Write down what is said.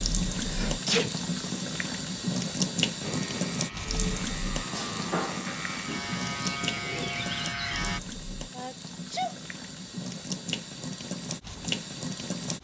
Achoo!